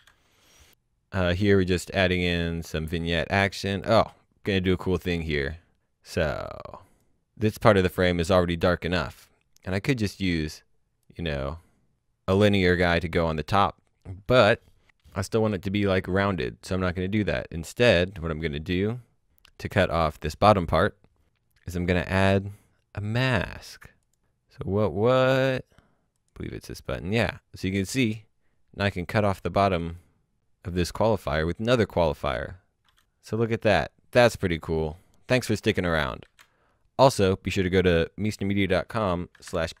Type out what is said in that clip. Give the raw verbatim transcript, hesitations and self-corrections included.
Uh, here we're just adding in some vignette action. Oh, gonna do a cool thing here. So this part of the frame is already dark enough, and I could just use, you know, a linear guy to go on the top, but I still want it to be like rounded, so I'm not gonna do that. Instead, what I'm gonna do to cut off this bottom part is I'm gonna add a mask. So what, what? I believe it's this button, yeah. So you can see, now I can cut off the bottom of this qualifier with another qualifier. So look at that. That's pretty cool. Thanks for sticking around. Also, be sure to go to meester media dot com slash